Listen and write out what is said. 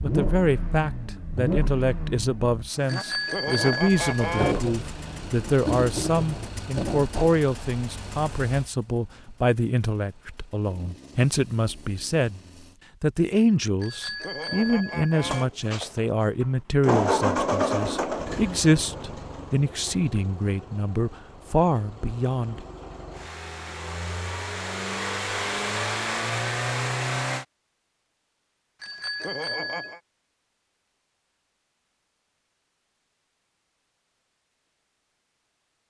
But the very fact that intellect is above sense is a reasonable proof that there are some incorporeal things comprehensible by the intellect alone. Hence it must be said that the angels, even inasmuch as they are immaterial substances, exist in exceeding great number, far beyond